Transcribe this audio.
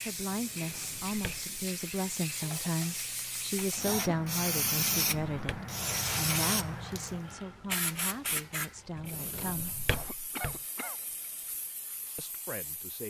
Her blindness almost appears a blessing sometimes. She was so downhearted when she dreaded it, and now she seems so calm and happy when it's downright come. Best friend to say